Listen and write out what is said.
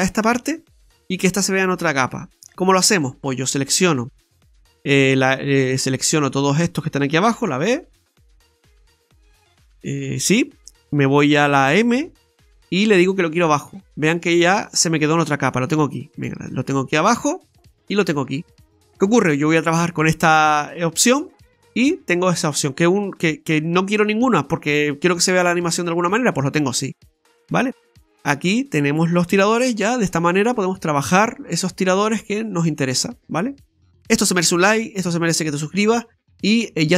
a esta parte y que esta se vea en otra capa. ¿Cómo lo hacemos? Pues yo selecciono todos estos que están aquí abajo, la B. Sí, me voy a la M y le digo que lo quiero abajo. Vean que ya se me quedó en otra capa, lo tengo aquí. Venga, lo tengo aquí abajo y lo tengo aquí. ¿Qué ocurre? Yo voy a trabajar con esta opción y tengo esa opción, que no quiero ninguna porque quiero que se vea la animación de alguna manera, pues lo tengo así, ¿vale? Aquí tenemos los tiradores, ya de esta manera podemos trabajar esos tiradores que nos interesan, ¿vale? Esto se merece un like, esto se merece que te suscribas y ya